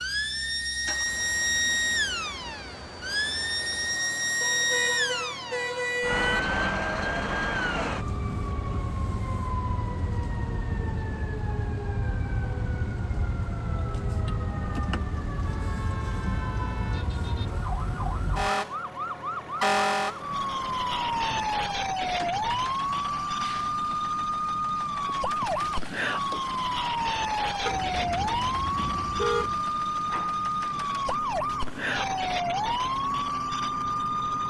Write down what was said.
(no speech)